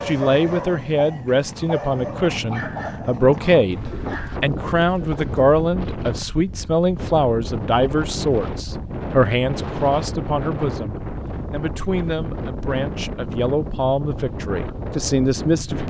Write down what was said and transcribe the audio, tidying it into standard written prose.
She lay with her head resting upon a cushion of brocade, and crowned with a garland of sweet-smelling flowers of divers sorts, her hands crossed upon her bosom, and between them a branch of yellow palm of victory. To sing this mystic